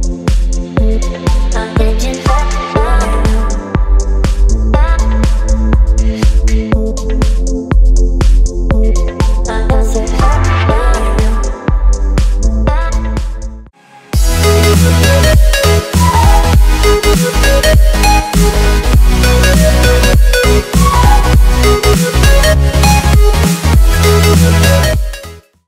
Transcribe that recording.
(no speech)